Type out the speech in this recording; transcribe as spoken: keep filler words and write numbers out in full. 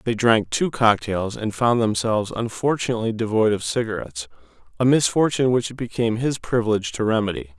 They drank two cocktails and found themselves unfortunately devoid of cigarettes, a misfortune which it became his privilege to remedy.